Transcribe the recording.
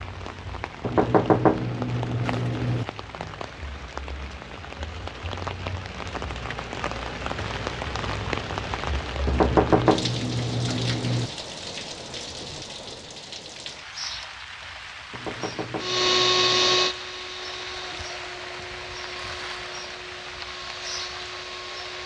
(no speech)